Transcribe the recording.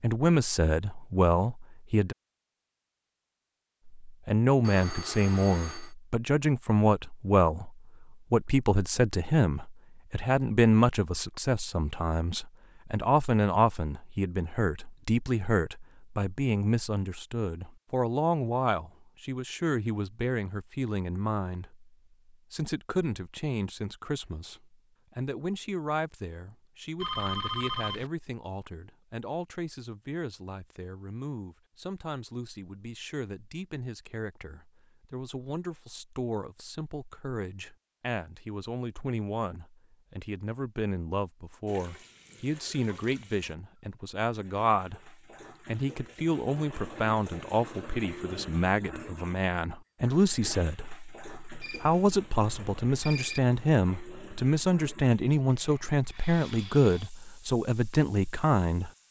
And Wemyss said, well, he had done it, and no man could say more, but judging from what people had said to him, it hadn't been much of a success sometimes, and often he had been hurt, deeply hurt, by being misunderstood. For a long while she was sure he was bearing her feeling in mind, since it couldn't have changed since Christmas, and that when she arrived there she would find that he had had everything altered, and all traces of Vera's life there removed. Sometimes Lucy would be sure that deep in his character there was a wonderful store of simple courage, and he was only 21, and he had never been in love before. He had seen a great vision, and was as a god, and he could feel only profound and awful pity for this maggot of a man. And Lucy said, how was it possible to misunderstand him, to misunderstand anyone so transparently good, so evidently kind?